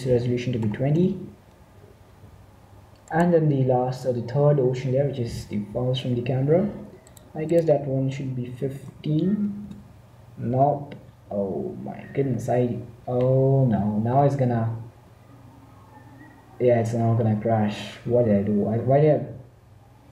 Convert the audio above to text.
resolution to be 20. And then the last or the third ocean layer, which is the farthest from the camera, I guess that one should be 15. Nope. Oh my goodness, oh no, now it's gonna, yeah, it's now gonna crash. What did I do? Why did